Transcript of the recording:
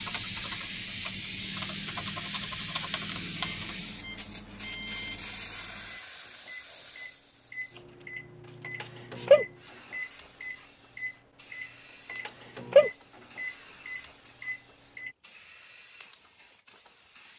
(no speech)